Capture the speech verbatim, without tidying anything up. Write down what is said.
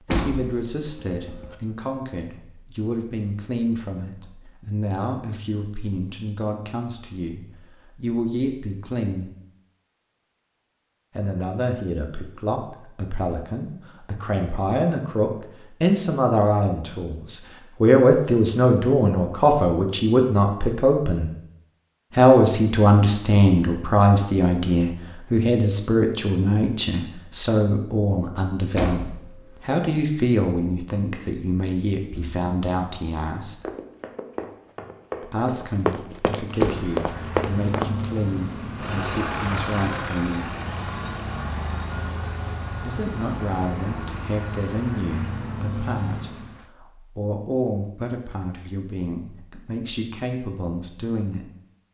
If you had resisted and conquered, you would have been clean from it. And now, if you repent and God comes to you, you will yet be clean. And another had a picklock, a pelican, a cramp iron, a crook, and some other iron tools, wherewith there was no door nor coffer which he would not pick open. How was he to understand or prize the idea, who had his spiritual nature so all underdeveloped? "How do you feel when you think that you may yet be found out?" he asked. Ask him to forgive you and make you clean and set things right for you. Is it not rather to have that in you, a part, or all but a part of your being, that makes you capable of doing it?